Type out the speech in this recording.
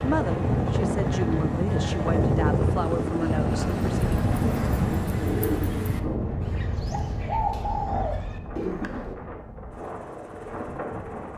Mother, she said jubilantly as she wiped a dab of flour from her nose.